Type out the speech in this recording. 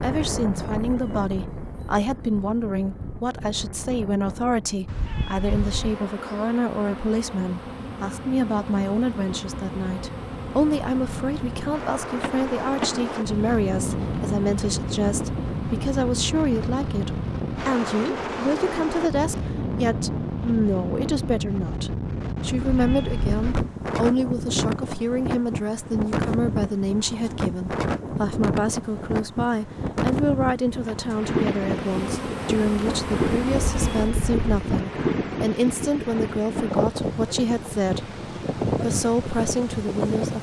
Ever since finding the body, I had been wondering what I should say when authority, either in the shape of a coroner or a policeman, asked me about my own adventures that night. Only I'm afraid we can't ask your friend the Archdeacon to marry us, as I meant to suggest, because I was sure you'd like it. And you? Will you come to the desk? Yet, no, it is better not. She remembered again, only with the shock of hearing him address the newcomer by the name she had given. I've my bicycle close by, and we'll ride into the town together at once, during which the previous suspense seemed nothing. An instant when the girl forgot what she had said, her soul pressing to the windows of